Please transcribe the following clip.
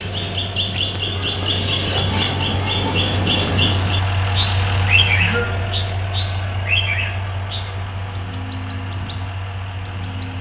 (no speech)